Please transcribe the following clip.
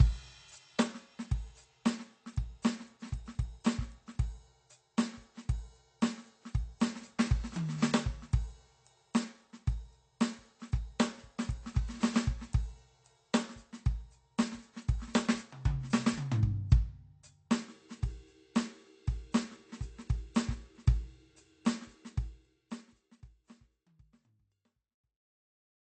(no speech)